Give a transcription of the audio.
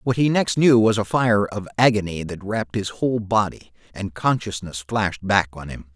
What he next knew was a fire of agony that wrapped his whole body, and consciousness flashed back on him.